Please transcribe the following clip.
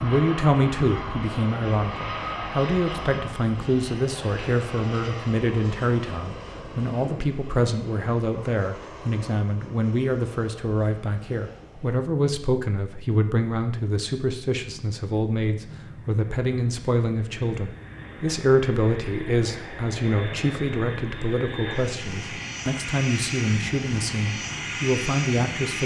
Will you tell me too? He became ironical. How do you expect to find clues of this sort here for a murder committed in Terrytown, when all the people present were held out there and examined, when we are the first to arrive back here? Whatever was spoken of, he would bring round to the superstitiousness of old maids, or the petting and spoiling of children. This irritability is, as you know, chiefly directed to political questions. Next time you see them shooting the scene, you will find the actors